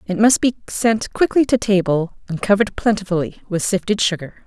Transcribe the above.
It must be sent quickly to table and covered plentifully with sifted sugar.